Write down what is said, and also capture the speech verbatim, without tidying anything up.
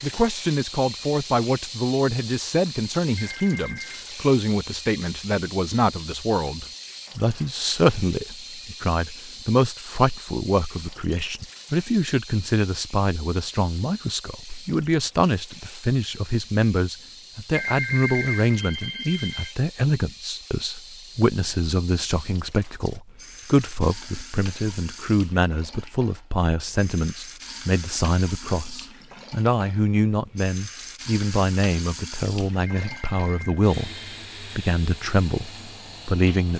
The question is called forth by what the Lord had just said concerning his kingdom, closing with the statement that it was not of this world. "That is certainly," he cried, "the most frightful work of the creation. But if you should consider the spider with a strong microscope, you would be astonished at the finish of his members, at their admirable arrangement, and even at their elegance." As witnesses of this shocking spectacle, good folk with primitive and crude manners, but full of pious sentiments, made the sign of the cross. And I, who knew not then, even by name, of the terrible magnetic power of the will, began to tremble, believing that